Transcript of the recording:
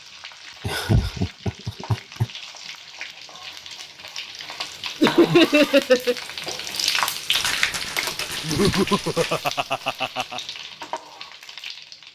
(no speech)